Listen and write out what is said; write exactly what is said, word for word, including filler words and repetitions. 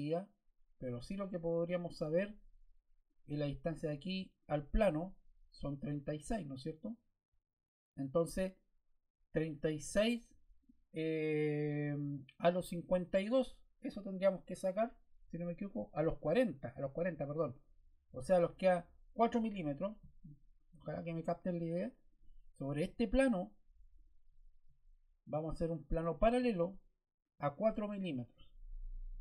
pero sí lo que podríamos saber es la distancia de aquí al plano son treinta y seis, ¿no es cierto? Entonces treinta y seis eh, a los cincuenta y dos, eso tendríamos que sacar, si no me equivoco, a los cuarenta, a los cuarenta, perdón. O sea, nos queda cuatro milímetros, ojalá que me capten la idea. Sobre este plano vamos a hacer un plano paralelo a cuatro milímetros.